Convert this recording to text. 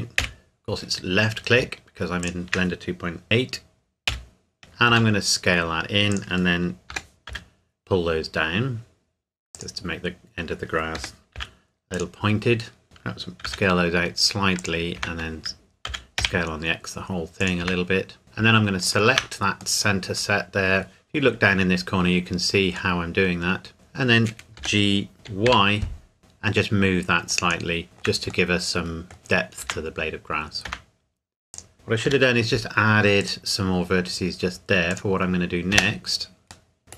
Of course, it's left click because I'm in Blender 2.8. And I'm going to scale that in and then pull those down just to make the end of the grass a little pointed. Perhaps scale those out slightly and then scale on the X the whole thing a little bit. And then I'm going to select that center set there. If you look down in this corner, you can see how I'm doing that. And then GY and just move that slightly just to give us some depth to the blade of grass. What I should have done is just added some more vertices just there for what I'm going to do next.